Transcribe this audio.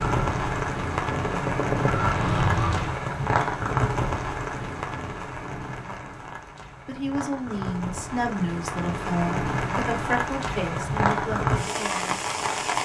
But he was a lean, snub-nosed little fellow, with a freckled face and neglected hair.